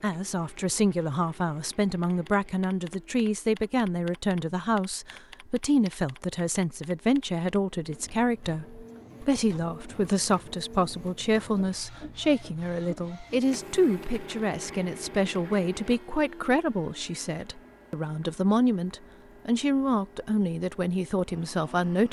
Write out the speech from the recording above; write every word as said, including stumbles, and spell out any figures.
As, after a singular half-hour spent among the bracken under the trees, they began their return to the house, Bettina felt that her sense of adventure had altered its character. Betty laughed with the softest possible cheerfulness, shaking her a little. "It is too picturesque in its special way to be quite credible," she said. "The round of the monument," and she remarked only that when he thought himself unnoticed,